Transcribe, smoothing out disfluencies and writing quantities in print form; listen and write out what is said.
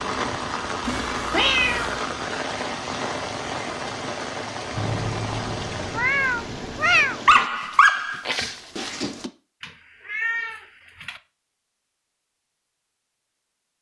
(no speech)